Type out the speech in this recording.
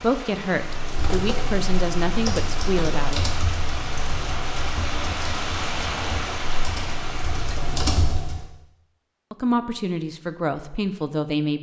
Both get hurt. The weak person does nothing but squeal about it. Welcome opportunities for growth, painful though they may be.